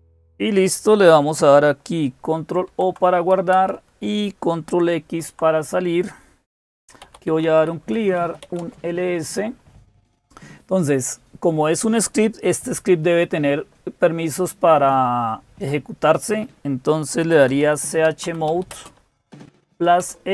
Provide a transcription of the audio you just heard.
Y listo, le vamos a dar aquí control O para guardar y control X para salir. Aquí voy a dar un clear, un ls. Entonces, como es un script, este script debe tener permisos para ejecutarse. Entonces le daría chmod +E